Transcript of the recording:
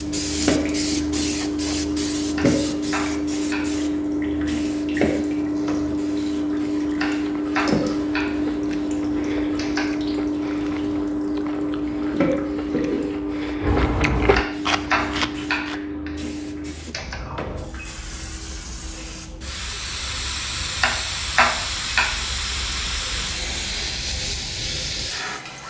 (no speech)